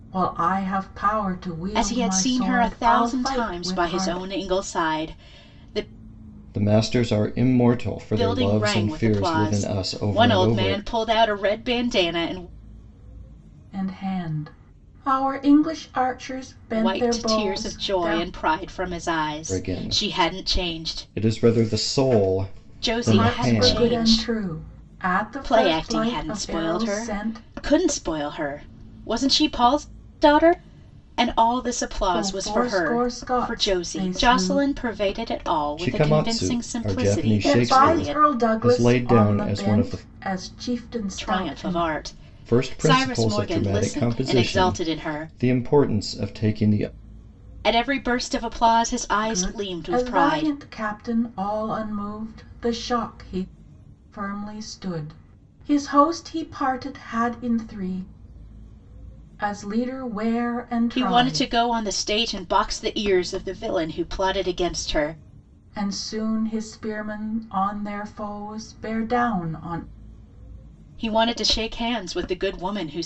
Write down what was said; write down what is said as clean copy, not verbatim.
while I have power to wield as he had seen her 1,000 times by his own Ingleside. The masters are immortal, for their loves and fears within us over One old man pulled out a red bandana and hand. Our English archers bent their bows tears of joy and pride from his eyes. Again. She hadn't changed. It is rather the soul Josie hadn't changed. Good and true. At the play acting hadn't spoiled her. Couldn't spoil her. Wasn't she Paul's daughter? And all this applause was for her, for Josie. Jocelyn pervaded it all with a convincing simplicity that is laid down as one of the triumph of art. First principles of dramatic composition, and exalted in her the importance of taking the... At every burst of applause his eyes gleamed with pride. As valiant captain, all unmoved, the shock he firmly stood. His host he parted had in 3. As leader wear and tried. He wanted to go on the stage and box the ears of the villain who plotted against her. And soon his spearmen on their foes bear down on. He wanted to shake hands with the good woman who